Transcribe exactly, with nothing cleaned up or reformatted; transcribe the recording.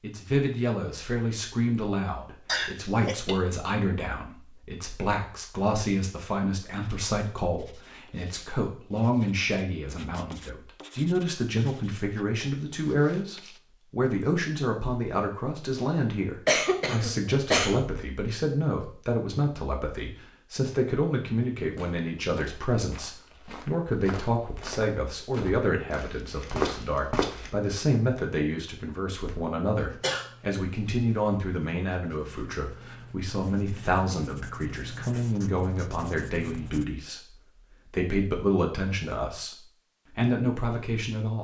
Its vivid yellows fairly screamed aloud. Its whites were as eiderdown, its blacks glossy as the finest anthracite coal, and its coat long and shaggy as a mountain goat. Do you notice the general configuration of the two areas? Where the oceans are upon the outer crust is land here. I suggested telepathy, but he said no, that it was not telepathy, since they could only communicate when in each other's presence. Nor could they talk with the Sagoths or the other inhabitants of Pellucidar by the same method they used to converse with one another. As we continued on through the main avenue of Phutra, we saw many thousand of the creatures coming and going upon their daily duties. They paid but little attention to us, and at no provocation at all.